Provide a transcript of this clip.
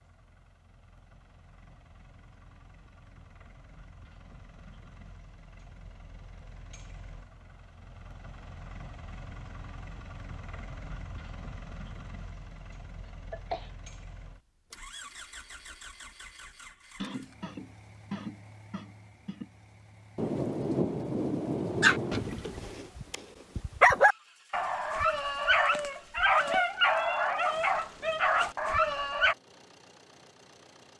(no speech)